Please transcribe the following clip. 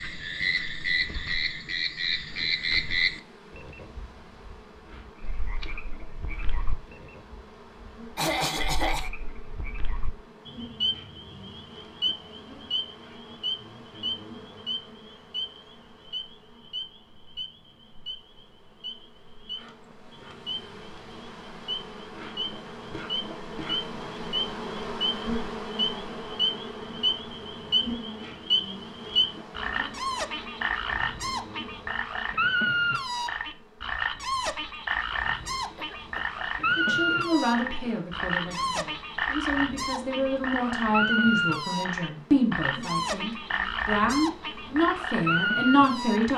Rather pale before they went to bed. It was only because they were a little more tired than usual from their journey. Both, I think. Brown, not fair, and not very dark.